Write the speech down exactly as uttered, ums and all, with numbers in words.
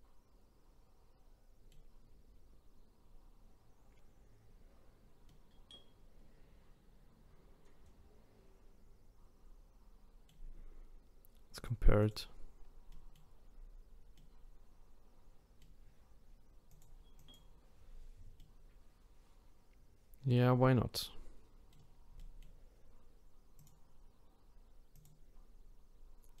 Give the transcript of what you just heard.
Let's compare it. Yeah, why not?